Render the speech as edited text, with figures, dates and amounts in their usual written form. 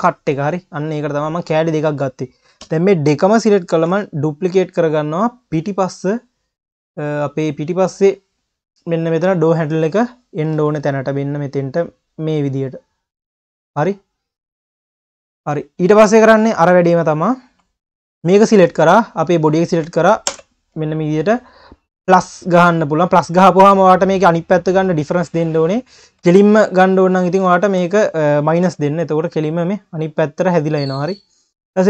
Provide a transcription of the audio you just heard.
Cut එක. හරි. අන්න ඒකට තමයි මම කෑලි දෙකක් ගත්තේ. දැන් මේ දෙකම සිලෙක්ට් කරලා මම ඩුප්ලිකේට් කරගන්නවා පිටිපස්ස අපේ පිටිපස්සේ මෙන්න මෙතන ඩෝ හැන්ඩල් එක එන්න ඕනේ තැනට මෙන්න මෙතෙන්ට මේ විදියට. හරි. හරි. ඊට පස්සේ කරන්නේ අර වැඩේම තමයි. මේක සිලෙක්ට් කරා අපේ බොඩි එක සිලෙක්ට් කරා මෙන්න මේ විදියට ප්ලස් ගහන්න පුළුවන්. ප්ලස් ගහපුවාම ඔයාලට මේක අනිත් පැත්ත ගන්න ඩිෆරන්ස් දෙන්න ඕනේ. කෙලින්ම ගන්න ඕන නම් ඉතින් ඔයාලට මේක මයිනස් දෙන්න. එතකොට කෙලින්ම මේ අනිත් පැත්තට හැදිලා එනවා. හරි. ඊට